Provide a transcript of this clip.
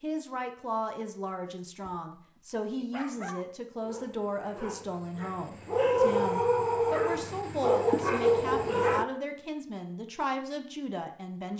His right claw is large and strong, so he uses it to close the door of his stolen home. Tim, but were so bold as to make captives out of their kinsmen the tribes of Judah and Benjamin.